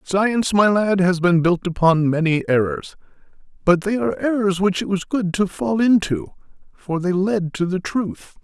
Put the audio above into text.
Science, my lad, has been built upon many errors, but they are errors which it was good to fall into, for they led to the truth.